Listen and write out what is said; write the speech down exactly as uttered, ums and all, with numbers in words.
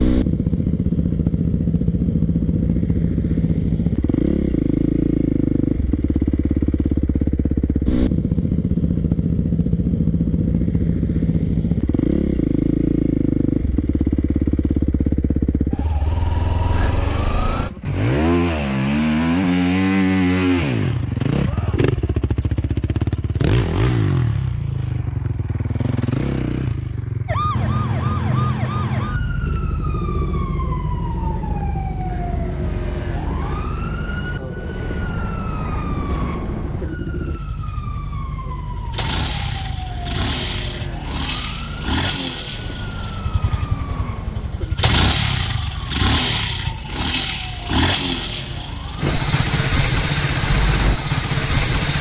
(no speech)